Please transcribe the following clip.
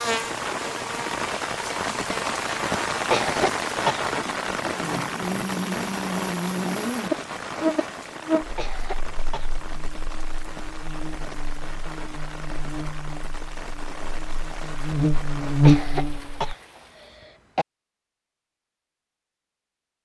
(no speech)